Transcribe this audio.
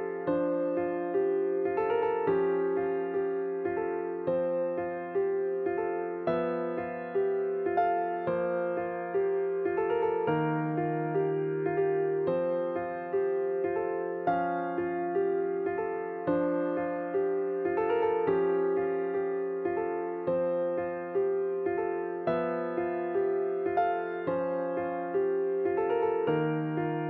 (no speech)